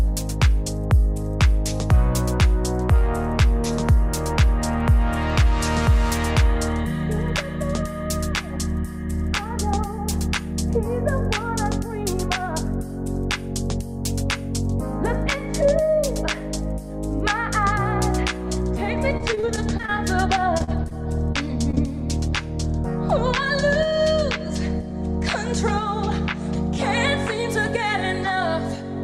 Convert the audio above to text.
(no speech)